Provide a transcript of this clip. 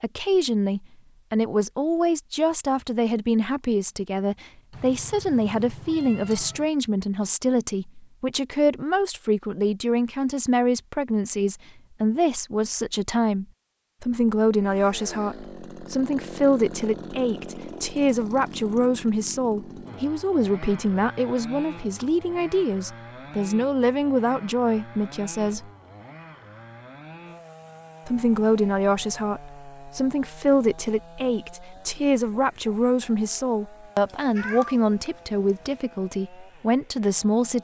Occasionally, and it was always just after they had been happiest together, they suddenly had a feeling of estrangement and hostility, which occurred most frequently during Countess Mary's pregnancies, and this was such a time. Something glowed in Alyosha's heart. Something filled it till it ached. Tears of rapture rose from his soul. He was always repeating that. It was one of his leading ideas. There's no living without joy, Mitya says. Something glowed in Alyosha's heart. Something filled it till it ached. Tears of rapture rose from his soul. Up and, walking on tiptoe with difficulty, went to the small city.